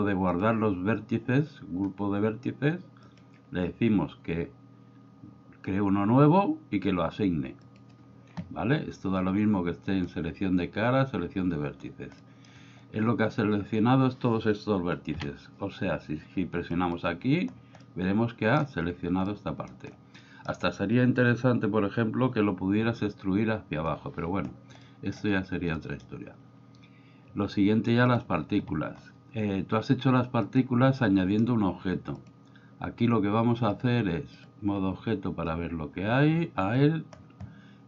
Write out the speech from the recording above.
de guardar los vértices, grupo de vértices, le decimos que cree uno nuevo y que lo asigne. ¿Vale? Esto da lo mismo que esté en selección de cara, selección de vértices. Es lo que ha seleccionado es todos estos vértices. O sea, si presionamos aquí, veremos que ha seleccionado esta parte. Hasta sería interesante, por ejemplo, que lo pudieras extruir hacia abajo, pero bueno, esto ya sería otra historia. Lo siguiente ya las partículas. Tú has hecho las partículas añadiendo un objeto. Aquí lo que vamos a hacer es modo objeto para ver lo que hay a él.